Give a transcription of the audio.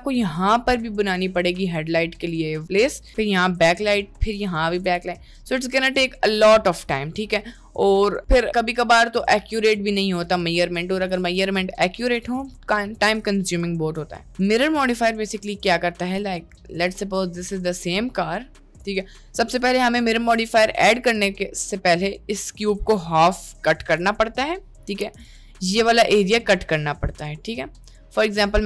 आपको यहाँ पर भी बनानी पड़ेगी हेडलाइट के लिए लेस, फिर यहाँ बैकलाइट, फिर यहाँ भी backlight. So it's gonna take a lot of time, ठीक है। और फिर कभी कभार तो एक्यूरेट भी नहीं होता मेजरमेंट, और अगर मेजरमेंट एक्यूरेट हो टाइम कंज्यूमिंग बहुत होता है। मिरर मॉडिफायर बेसिकली क्या करता है, like let's suppose this is the same car, ठीक है। सबसे पहले हमें मिरर मॉडिफायर ऐड करने से पहले इस क्यूब को हाफ कट करना पड़ता है, ठीक है। ये वाला एरिया कट करना पड़ता है, ठीक है। For example